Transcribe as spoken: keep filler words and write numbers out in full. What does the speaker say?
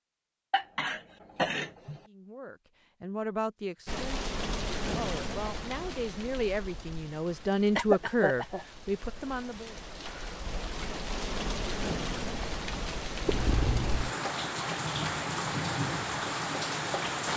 Work. And what about the extension? Oh, well, nowadays nearly everything, you know, is done into a curve. We put them on the board.